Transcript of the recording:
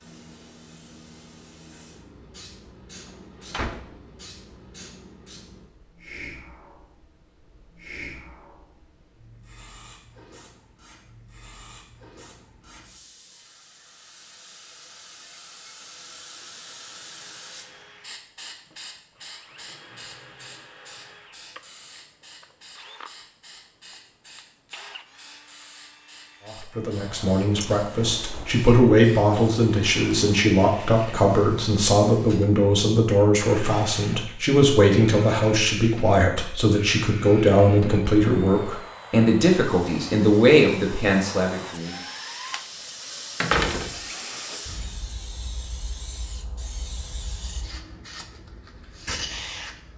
For the next morning's breakfast, she put away bottles and dishes, and she locked up cupboards and saw that the windows and the doors were fastened. She was waiting till the house should be quiet, so that she could go down and complete her work. And the difficulties in the way of the Pan-Slavic dream.